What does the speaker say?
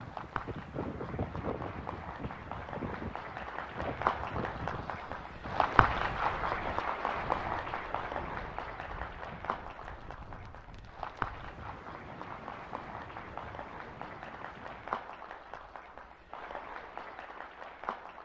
(no speech)